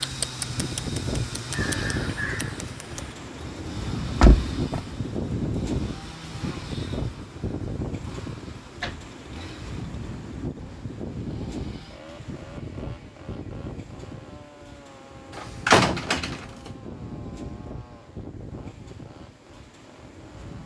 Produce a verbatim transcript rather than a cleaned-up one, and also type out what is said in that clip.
(no speech)